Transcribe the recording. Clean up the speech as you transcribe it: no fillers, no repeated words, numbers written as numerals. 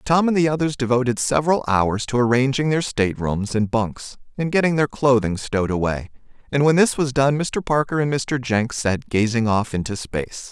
Tom and the others devoted several hours to arranging their staterooms and bunks and getting their clothing stowed away. And when this was done, Mr. Parker and Mr. Jenks sat gazing off into space.